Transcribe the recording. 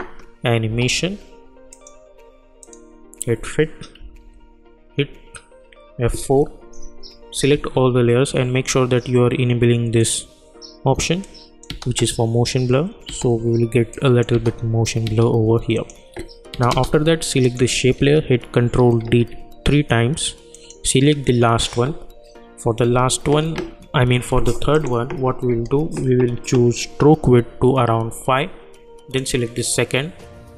animation, hit fit, hit F4, select all the layers and make sure that you are enabling this option which is for motion blur, so we will get a little bit motion blur over here. Now after that, select the shape layer, hit Ctrl D 3 times, select the last one. For the last one, for the third one, what we will do, we will choose stroke width to around 5, then select the second,